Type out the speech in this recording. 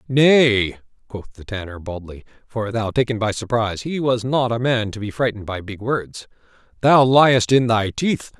"Nay," quoth the tanner boldly, for thou taken by surprise, he was not a man to be frightened by big words. "Thou liest in thy teeth,